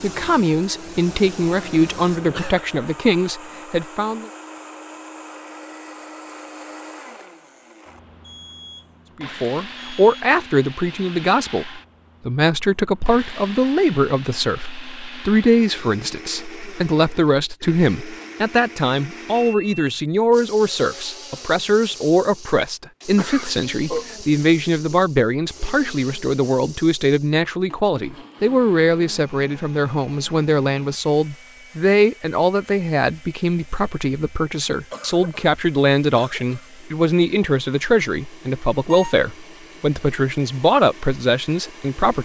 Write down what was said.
The communes, in taking refuge under the protection of the kings, had found before or after the preaching of the gospel. The master took a part of the labor of the serf, 3 days for instance, and left the rest to him. At that time, all were either seigneurs or serfs, oppressors or oppressed. In the 5th century, the invasion of the barbarians partially restored the world to a state of natural equality. They were rarely separated from their homes when their land was sold. They, and all that they had, became the property of the purchaser. Sold captured land at auction. It was in the interest of the treasury and of public welfare. When the patricians bought up possessions and property,